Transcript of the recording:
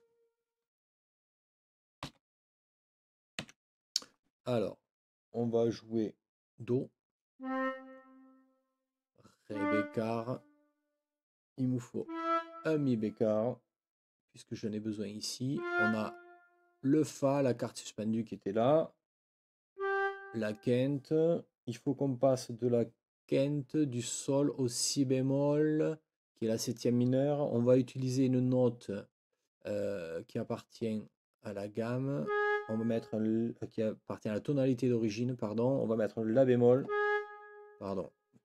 Alors, on va jouer Do, Ré bécard. Il me faut un Mi bécard, puisque j'en ai besoin ici. On a le Fa, la carte suspendue qui était là. La quinte. Il faut qu'on passe de la quinte du Sol au Si bémol, qui est la 7e mineure. On va utiliser une note qui appartient à la gamme. On va mettre qui appartient à la tonalité d'origine, pardon. On va mettre La bémol, pardon,